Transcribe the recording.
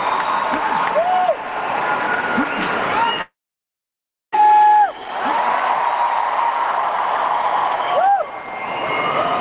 (no speech)